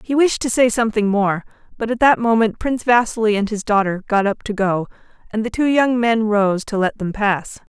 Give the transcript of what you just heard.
He wished to say something more, but at that moment Prince Vasily and his daughter got up to go, and the two young men rose to let them pass.